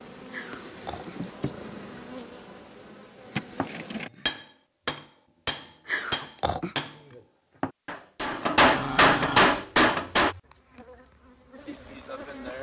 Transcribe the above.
These bees up in there.